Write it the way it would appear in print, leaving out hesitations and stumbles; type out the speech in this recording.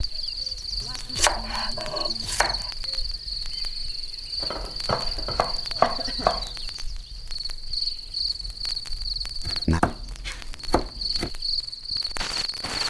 (no speech)